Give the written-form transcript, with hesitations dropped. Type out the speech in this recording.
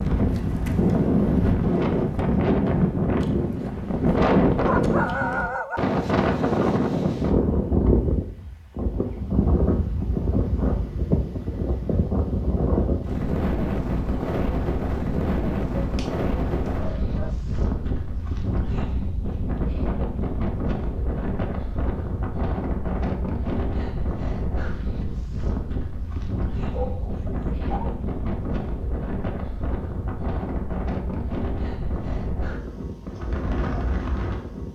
(no speech)